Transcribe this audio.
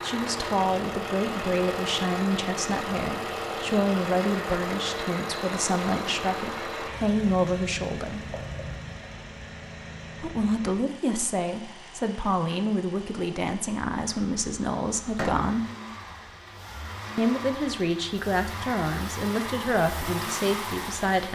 She was tall, with a great braid of shining chestnut hair, showing ruddy burnished tints where the sunlight struck it, hanging over her shoulder. "What will Aunt Olivia say?" said Pauline, with wickedly dancing eyes when Mrs. Knowles had gone. Came within his reach, he grasped her arms and lifted her up into safety beside him.